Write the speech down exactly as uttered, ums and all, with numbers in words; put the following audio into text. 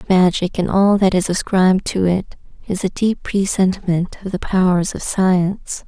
Magic and all that is ascribed to it is a deep presentiment of the powers of science.